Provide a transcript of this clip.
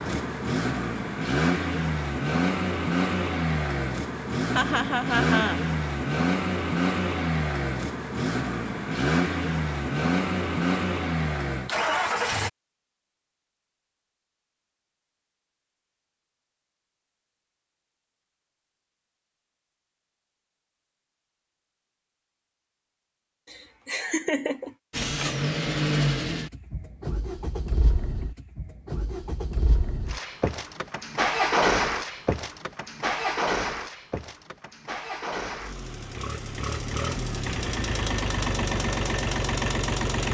Ha ha ha ha ha.